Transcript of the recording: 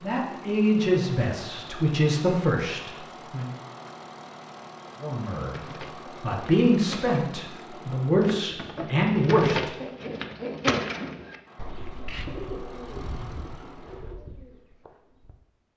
That age is best, which is the first, warmer, but being spent, the worse and worst.